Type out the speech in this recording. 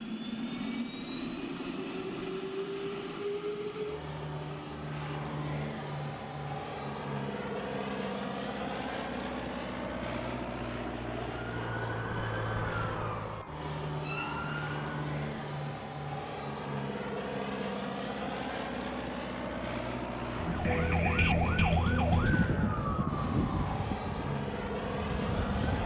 (no speech)